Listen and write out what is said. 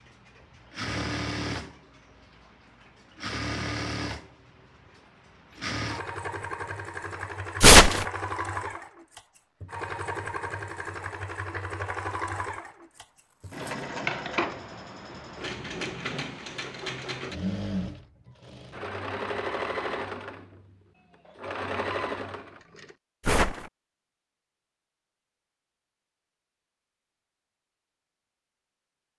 (no speech)